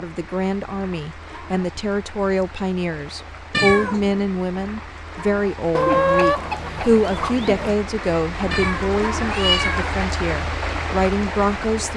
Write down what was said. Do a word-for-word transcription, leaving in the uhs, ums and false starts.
of the Grand Army and the Territorial Pioneers, old men and women, very old and weak, who a few decades ago had been boys and girls of the frontier, riding broncos